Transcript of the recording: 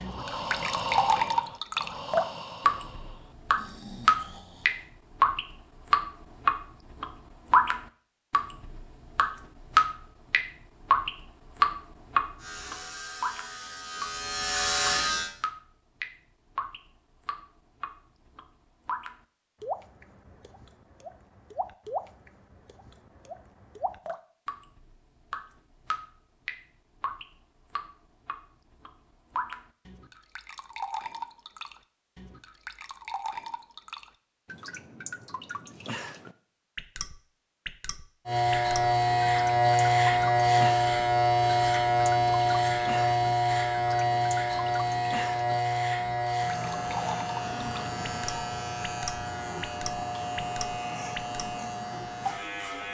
(no speech)